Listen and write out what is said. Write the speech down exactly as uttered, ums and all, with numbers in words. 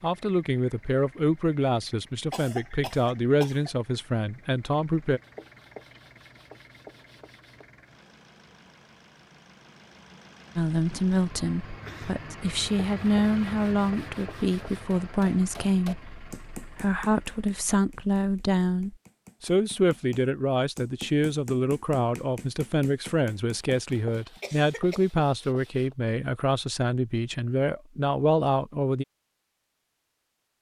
After looking with a pair of opera glasses, Mister Fenwick picked out the residence of his friend, and Tom prepared. Tell them to Milton, but if she had known how long it would be before the brightness came, her heart would have sunk low down. So swiftly did it rise that the cheers of the little crowd of Mister Fenwick's friends were scarcely heard. They had quickly passed over Cape May, across the sandy beach, and were now well out over the